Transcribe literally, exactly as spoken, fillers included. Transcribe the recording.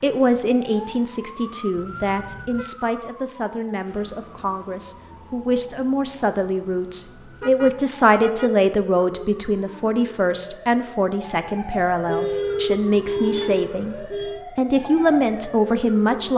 It was in eighteen sixty-two that, in spite of the Southern members of Congress who wished a more southerly route, it was decided to lay the road between the forty-first and forty-second parallels. Makes me saving, and if you lament over him much